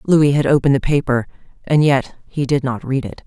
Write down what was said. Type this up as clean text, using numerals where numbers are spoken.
Louis had opened the paper, and yet he did not read it.